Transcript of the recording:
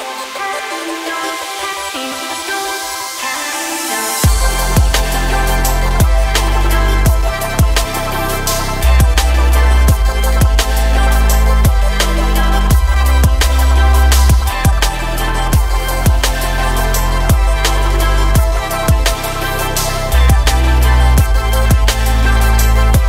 (no speech)